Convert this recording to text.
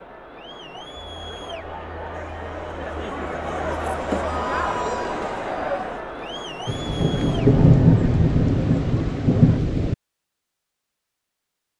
(no speech)